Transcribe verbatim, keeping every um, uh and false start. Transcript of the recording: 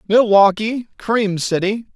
Milwaukee, Cream City,